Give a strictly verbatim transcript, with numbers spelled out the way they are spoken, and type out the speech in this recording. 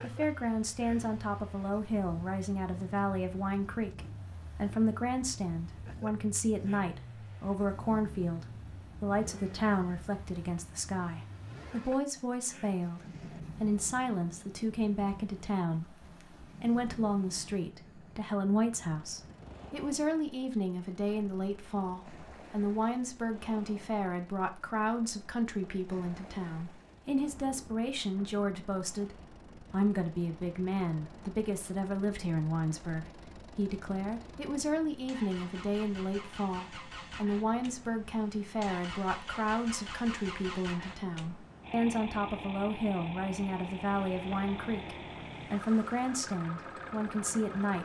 The fairground stands on top of a low hill rising out of the valley of Wine Creek, and from the grandstand, one can see at night, over a cornfield, the lights of the town reflected against the sky. The boy's voice failed, and in silence the two came back into town and went along the street to Helen White's house. It was early evening of a day in the late fall, and the Winesburg County Fair had brought crowds of country people into town. In his desperation, George boasted, "I'm going to be a big man, the biggest that ever lived here in Winesburg," he declared. It was early evening of a day in the late fall, and the Winesburg County Fair had brought crowds of country people into town. Stands on top of a low hill rising out of the valley of Wine Creek, and from the grandstand, one can see at night